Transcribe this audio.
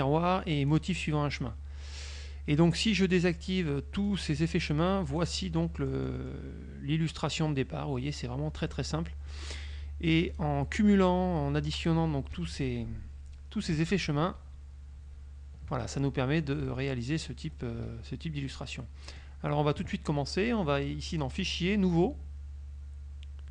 miroir et motif suivant un chemin. Et donc si je désactive tous ces effets chemins, voici donc l'illustration de départ. Vous voyez, c'est vraiment très très simple. Et en cumulant, en additionnant donc tous ces effets chemins, voilà, ça nous permet de réaliser ce type d'illustration. Alors on va tout de suite commencer. On va ici dans Fichier, Nouveau.